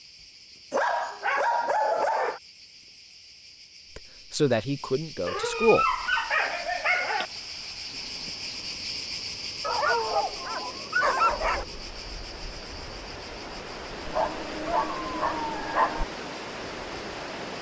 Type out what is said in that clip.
so that he couldn't go to school.